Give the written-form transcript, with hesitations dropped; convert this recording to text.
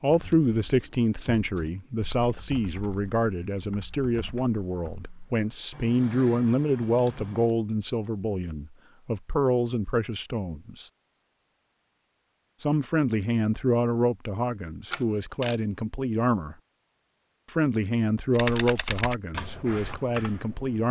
All through the 16th century, the South Seas were regarded as a mysterious wonderworld, whence Spain drew unlimited wealth of gold and silver bullion, of pearls and precious stones. Some friendly hand threw out a rope to Huygens, who was clad in complete armor.